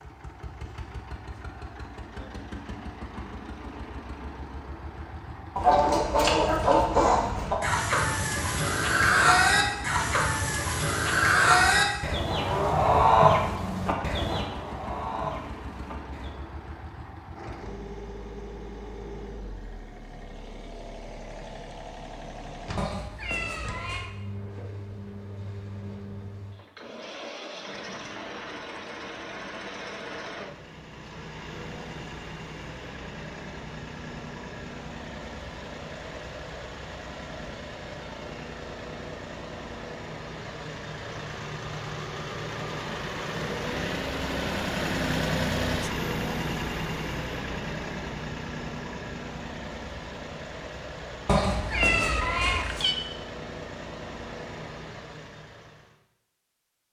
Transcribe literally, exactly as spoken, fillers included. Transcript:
(no speech)